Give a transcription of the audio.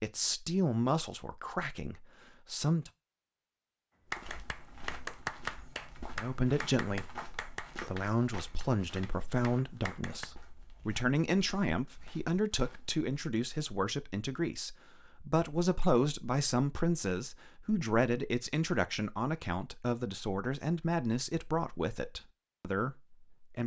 Its steel muscles were cracking. I opened it gently. The lounge was plunged in profound darkness. Returning in triumph, he undertook to introduce his worship into Greece, but was opposed by some princes who dreaded its introduction on account of the disorders and madness it brought with it.